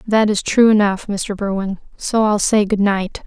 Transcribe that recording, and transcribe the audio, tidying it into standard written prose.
That is true enough, Mr. Berwin, so I'll say good night.